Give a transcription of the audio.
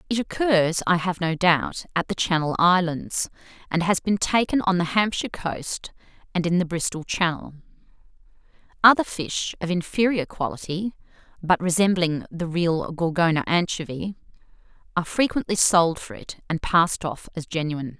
It occurs, I have no doubt, at the Channel Islands, and has been taken on the Hampshire coast and in the Bristol Channel. Other fish of inferior quality, but resembling the real Gorgona anchovy, are frequently sold for it and passed off as genuine.